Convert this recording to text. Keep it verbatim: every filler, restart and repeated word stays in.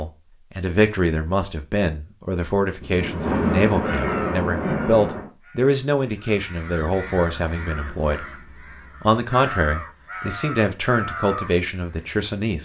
And a victory there must have been, or the fortifications of the naval camp would never have been built. There is no indication of their whole force having been employed. On the contrary, they seem to have turned to cultivation of the Chersonese,